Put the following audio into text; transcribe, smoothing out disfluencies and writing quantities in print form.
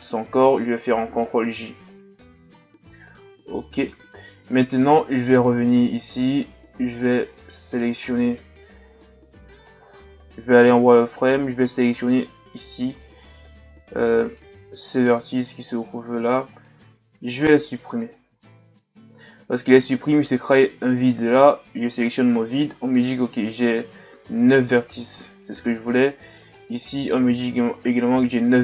son corps, je vais faire un CTRL J. Ok. Maintenant, je vais revenir ici. Je vais sélectionner. Je vais aller en wireframe. Je vais sélectionner ici ces vertices qui se trouvent là. Je vais les supprimer. Parce qu'il les supprime, il se crée un vide là. Je sélectionne mon vide. On me dit que ok, j'ai 9 vertices. C'est ce que je voulais. Ici, on me dit également que j'ai 9